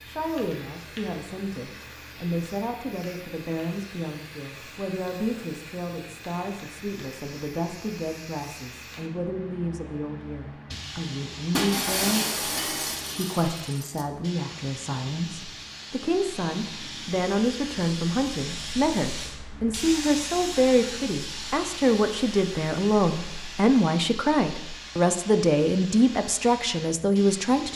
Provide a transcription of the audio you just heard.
Charlemagne he had assented, and they set out together for the barrens beyond the field, where the arbutus trailed its stars of sweetness over the dusty dead grasses and withered leaves of the old year. "Are you hungry, sir?" he questioned sadly after a silence. The king's son, then on his return from hunting, met her, and seeing her so very pretty, asked her what she did there alone, and why she cried. The rest of the day, in deep abstraction, as though he was trying to